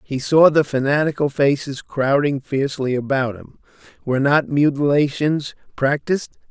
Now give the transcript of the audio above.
He saw the fanatical faces crowding fiercely about him. Were not mutilations practiced?